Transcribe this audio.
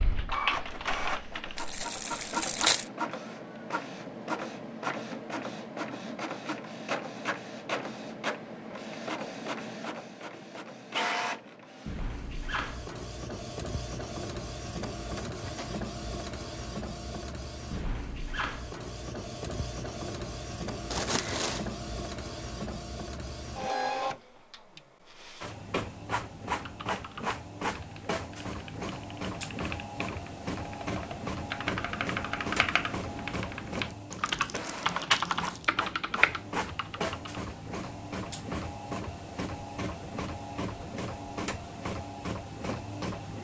(no speech)